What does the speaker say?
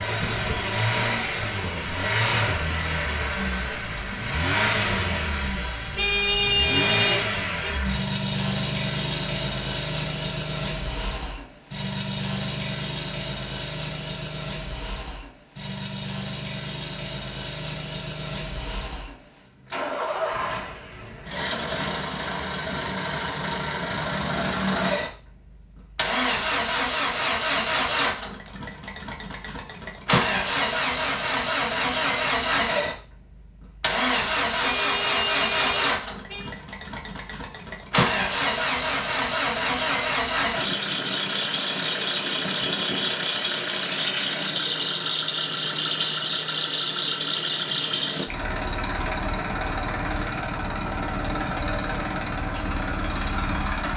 (no speech)